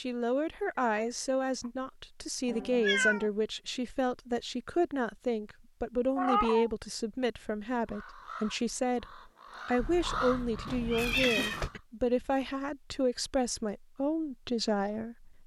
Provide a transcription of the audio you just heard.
She lowered her eyes so as not to see the gaze under which she felt that she could not think but would only be able to submit from habit, and she said, "I wish only to do your will, but if I had to express my own desire,